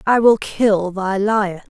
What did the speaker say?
I will kill thy lion.